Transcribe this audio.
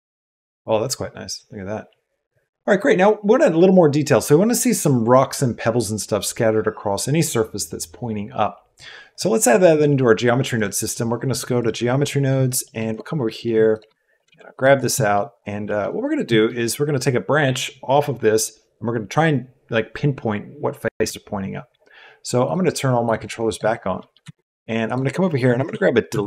Oh, that's quite nice. Look at that. All right, great. Now we're going to add a little more detail. So I want to see some rocks and pebbles and stuff scattered across any surface that's pointing up. So let's add that into our geometry node system. We're going to go to geometry nodes and we'll come over here and I'll grab this out. And what we're going to do is we're going to take a branch off of this and we're going to try and like pinpoint what face is pointing up. So I'm going to turn all my controllers back on and I'm going to come over here and I'm going to grab a